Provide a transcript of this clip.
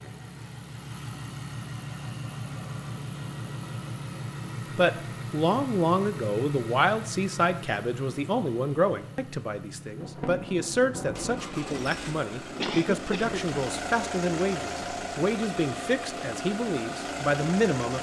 But long, long ago, the wild seaside cabbage was the only one growing. He'd like to buy these things, but he asserts that such people lack money because production grows faster than wages, wages being fixed, as he believes, by the minimum of